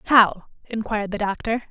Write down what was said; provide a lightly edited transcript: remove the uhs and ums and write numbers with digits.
"How?" inquired the doctor.